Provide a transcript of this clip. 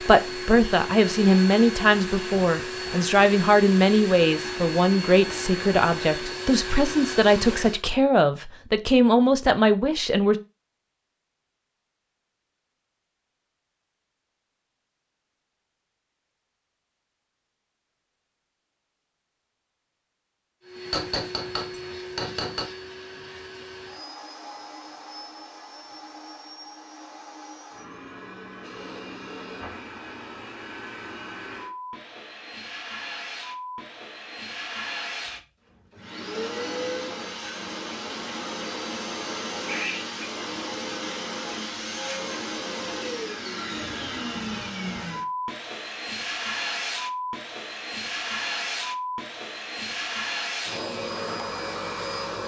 But, Bertha, I have seen him many times before, and striving hard in many ways for one great sacred object. Those presents that I took such care of, that came almost at my wish and were